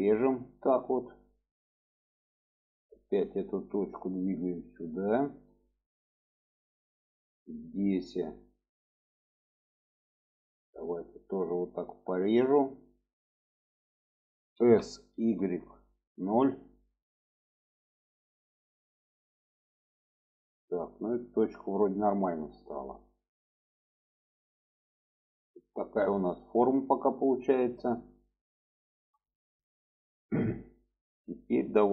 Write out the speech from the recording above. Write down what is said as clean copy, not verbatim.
Режем так вот. Опять эту точку двигаем сюда. Здесь. Давайте тоже вот так порежу. SY0. Так, ну эта точка вроде нормально стала. Такая у нас форма пока получается. Теперь давай.